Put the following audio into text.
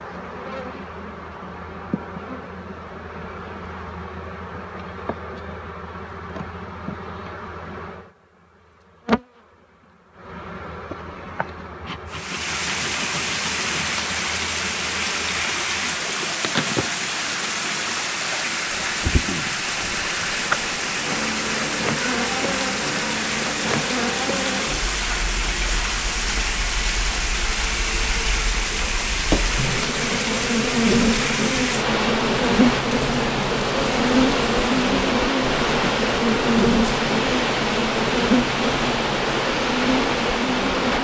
(no speech)